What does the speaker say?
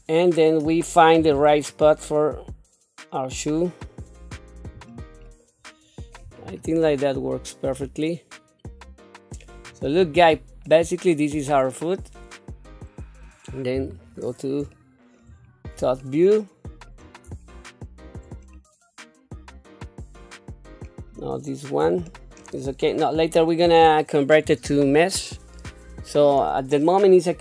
and then we find the right spot for our shoe. I think like that works perfectly. So look guys, basically this is our foot. And then go to top view. Now this one is okay. Now later we're gonna convert it to mesh. So at the moment it's a